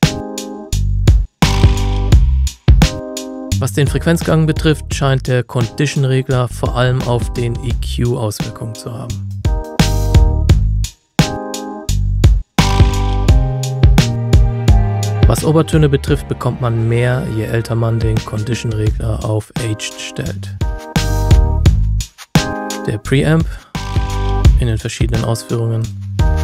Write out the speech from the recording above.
Was den Frequenzgang betrifft, scheint der Condition-Regler vor allem auf den EQ Auswirkungen zu haben. Was Obertöne betrifft, bekommt man mehr, je älter man den Condition-Regler auf Aged stellt. Der Preamp in den verschiedenen Ausführungen